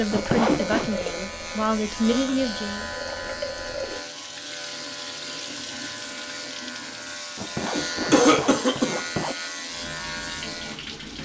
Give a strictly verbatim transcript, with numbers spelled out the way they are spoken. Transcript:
of the Prince de Buckingham, while the timidity of Jane